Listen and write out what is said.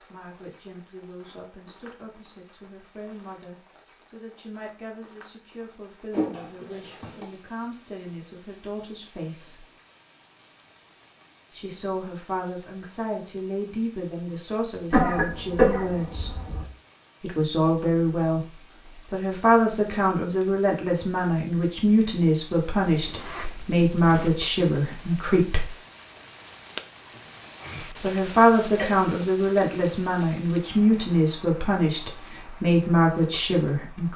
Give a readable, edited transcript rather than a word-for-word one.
Margaret gently rose up and stood opposite to her frail mother, so that she might gather the secure fulfillment of her wish from the calm steadiness of her daughter's face. She saw her father's anxiety lay deeper than the sorceress ever chilling words. It was all very well, but her father's account of the relentless manner in which mutinies were punished made Margaret shiver and creep. But her father's account of the relentless manner in which mutinies were punished made Margaret shiver and